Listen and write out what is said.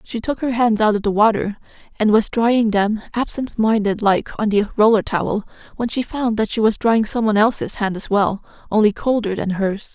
She took her hands out of the water and was drying them absent-minded-like on the roller towel when she found that she was drying someone else's hand as well, only colder than hers.